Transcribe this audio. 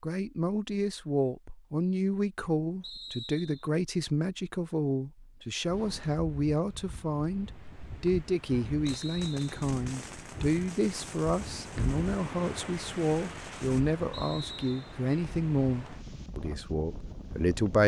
Great Moldius Warp, on you we call, to do the greatest magic of all, to show us how we are to find dear Dicky, who is lame and kind. Do this for us, and on our hearts we swore, we'll never ask you for anything more. Moldius Warp, a little baby.